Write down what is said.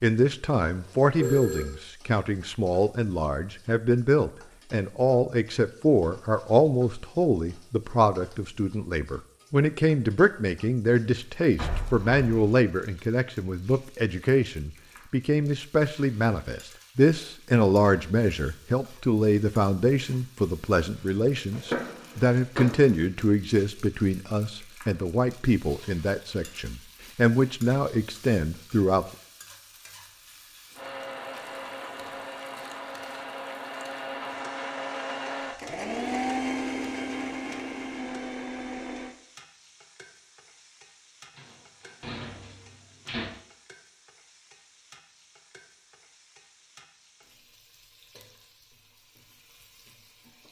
In this time, 40 buildings, counting small and large, have been built, and all except 4 are almost wholly the product of student labor. When it came to brickmaking, their distaste for manual labor in connection with book education became especially manifest. This, in a large measure, helped to lay the foundation for the pleasant relations that have continued to exist between us and the white people in that section, and which now extend throughout.